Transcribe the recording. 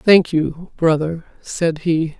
"Thank you, brother," said he.